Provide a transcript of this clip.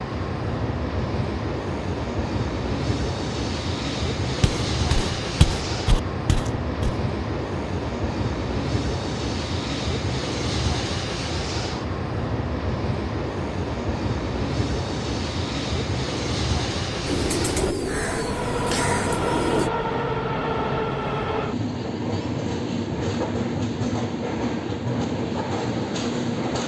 (no speech)